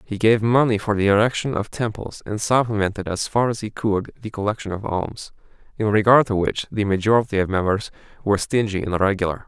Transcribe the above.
He gave money for the erection of temples and supplemented as far as he could the collection of alms, in regard to which the majority of members were stingy and irregular.